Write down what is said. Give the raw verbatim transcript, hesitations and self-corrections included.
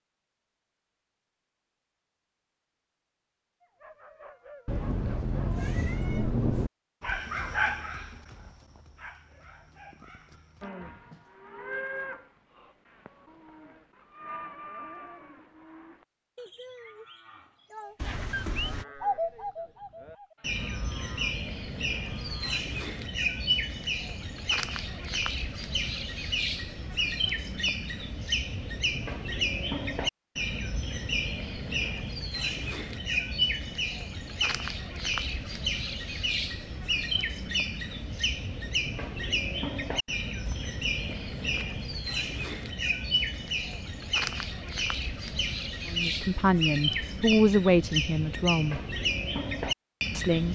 On his companion, who was awaiting him at Rome.